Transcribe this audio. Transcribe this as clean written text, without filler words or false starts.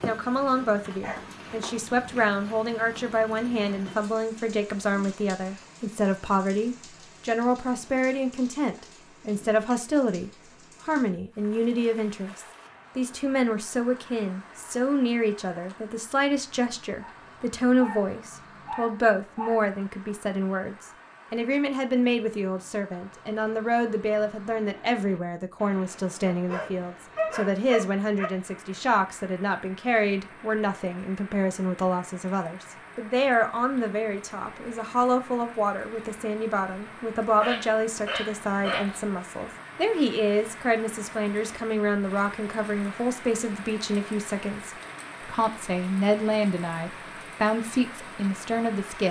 Now come along, both of you." And she swept round, holding Archer by one hand and fumbling for Jacob's arm with the other. "Instead of poverty, general prosperity and content. Instead of hostility, harmony and unity of interest." These two men were so akin, so near each other, that the slightest gesture, the tone of voice, told both more than could be said in words. An agreement had been made with the old servant, and on the road the bailiff had learned that everywhere the corn was still standing in the fields, so that his 160 shocks that had not been carried were nothing in comparison with the losses of others. But there, on the very top, is a hollow full of water with a sandy bottom, with a blob of jelly stuck to the side and some mussels. "There he is!" cried Mrs. Flanders, coming round the rock and covering the whole space of the beach in a few seconds. Conseil, Ned Land, and I found seats in the stern of the skiff